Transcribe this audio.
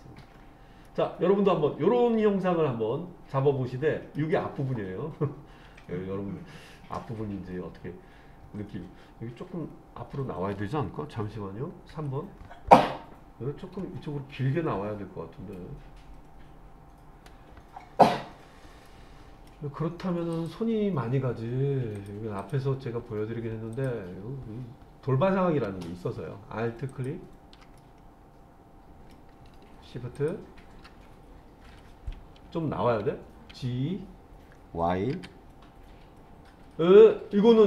자, 여러분도 한번 요런 형상을 한번 잡아보시되 이게 앞부분이에요. 여러분 앞부분이 이제 어떻게 느낌 여기 조금 앞으로 나와야 되지 않을까? 잠시만요. 3번 여기 조금 이쪽으로 길게 나와야 될 것 같은데 그렇다면은 손이 많이 가지. 앞에서 제가 보여드리긴 했는데 돌발상황이라는 게 있어서요. Alt 클릭 Shift 좀 나와야 돼. G Y 이거는